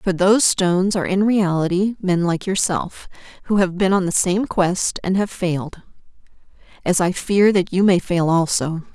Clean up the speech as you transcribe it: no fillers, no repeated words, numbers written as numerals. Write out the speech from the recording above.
For those stones are in reality men like yourself, who have been on the same quest and have failed, as I fear that you may fail also.